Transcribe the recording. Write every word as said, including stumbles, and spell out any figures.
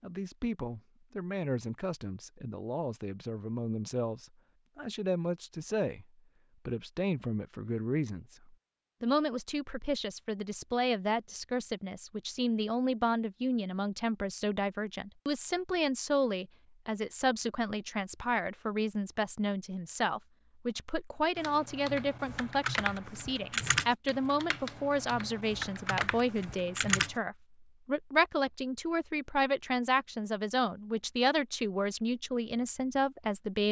of these people, their manners and customs, and the laws they observe among themselves, I should have much to say, but abstain from it for good reasons." The moment was too propitious for the display of that discursiveness which seemed the only bond of union among tempers so divergent. It was simply and solely, as it subsequently transpired for reasons best known to himself, which put quite an altogether different complexion on the proceedings. After the moment before his observations about boyhood days and the turf, re- recollecting two or three private transactions of his own, which the other two were as mutually innocent of as the babe